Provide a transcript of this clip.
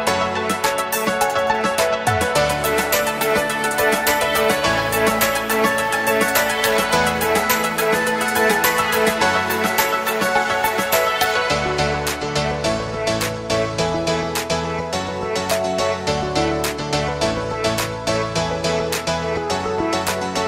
(no speech)